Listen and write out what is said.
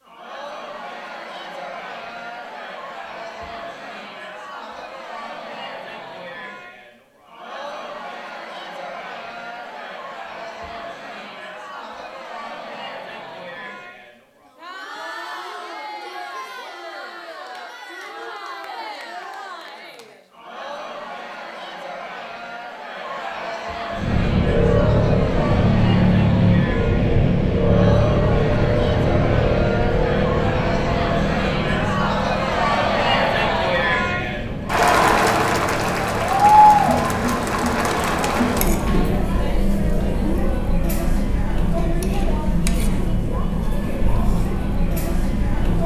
(no speech)